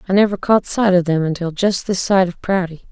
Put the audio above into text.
I never caught sight of them until just this side of Prouty.